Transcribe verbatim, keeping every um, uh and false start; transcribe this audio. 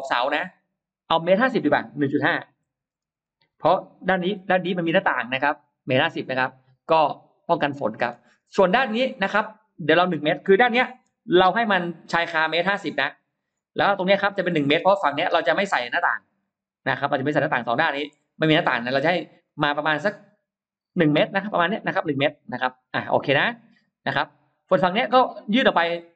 เสานะเอาเมตรห้าสิบดีกว่า หนึ่งจุดห้า เพราะด้านนี้ด้านนี้มันมีหน้าต่างนะครับเมตรห้าสิบนะครับก็ป้องกันฝนครับส่วนด้านนี้นะครับเดี๋ยวเราหนึ่งเมตรคือด้านเนี้ยเราให้มันชายคาเมตรห้าสิบนะแล้วตรงนี้ครับจะเป็นหนึ่งเมตรเพราะฝั่งนี้เราจะไม่ใส่หน้าต่างนะครับเราจะไม่ใส่หน้าต่างสองด้านนี้ไม่มีหน้าต่างนะเราจะให้มาประมาณสักหนึ่งเมตรนะครับประมาณนี้นะครับหนึ่งเมตรนะครับอ่ะโอเคนะนะครับส่วนฝั่งนี้ก็ยืดออกไป